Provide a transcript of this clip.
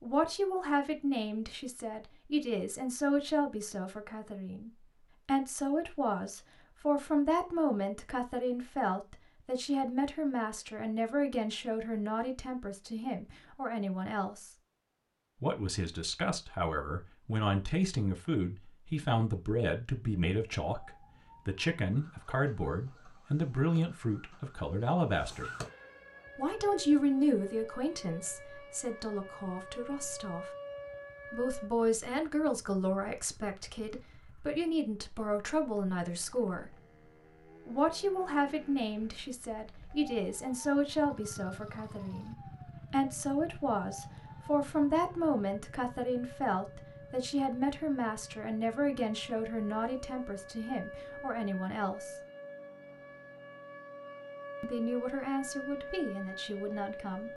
"What you will have it named," she said, "it is, and so it shall be so for Catherine." And so it was, for from that moment Catherine felt that she had met her master and never again showed her naughty tempers to him or anyone else. What was his disgust, however, when on tasting the food he found the bread to be made of chalk, the chicken of cardboard, and the brilliant fruit of colored alabaster. "Why don't you renew the acquaintance?" said Dólokhov to Rostov. "Both boys and girls galore, I expect, kid, but you needn't borrow trouble on either score." "What you will have it named," she said, "it is, and so it shall be so for Catherine." And so it was, for from that moment Catherine felt that she had met her master and never again showed her naughty tempers to him or anyone else. They knew what her answer would be and that she would not come.